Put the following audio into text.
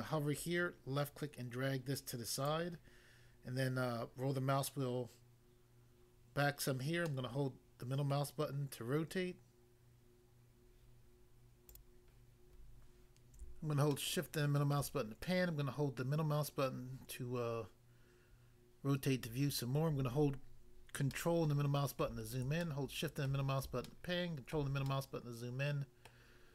hover here, left click and drag this to the side, and then roll the mouse wheel back some here. I'm going to hold the middle mouse button to rotate. I'm going to hold shift and middle mouse button to pan. I'm going to hold the middle mouse button to rotate the view some more. I'm going to hold control and the middle mouse button to zoom in. Hold shift and middle mouse button to pan. Control and the middle mouse button to zoom in.